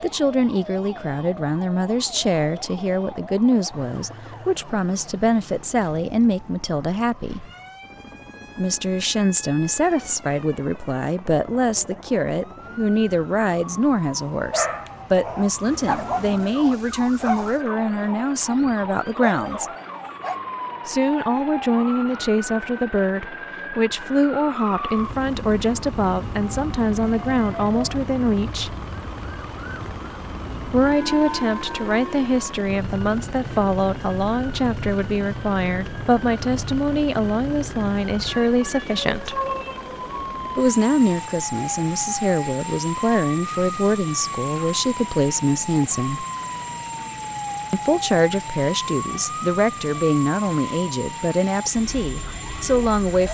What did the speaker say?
The children eagerly crowded round their mother's chair to hear what the good news was, which promised to benefit Sally and make Matilda happy. Mr. Shenstone is satisfied with the reply, but less the curate, who neither rides nor has a horse. But, Miss Linton, they may have returned from the river and are now somewhere about the grounds. Soon all were joining in the chase after the bird, which flew or hopped in front or just above, and sometimes on the ground almost within reach. Were I to attempt to write the history of the months that followed, a long chapter would be required, but my testimony along this line is surely sufficient. It was now near Christmas, and Mrs. Harewood was inquiring for a boarding school where she could place Miss Hanson. In full charge of parish duties, the rector being not only aged, but an absentee, so long away